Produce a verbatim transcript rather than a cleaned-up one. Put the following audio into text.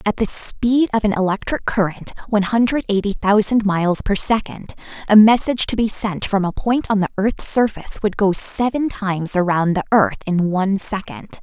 At the speed of an electric current, one hundred eighty thousand miles per second, a message to be sent from a point on the Earth's surface would go seven times around the Earth in one second.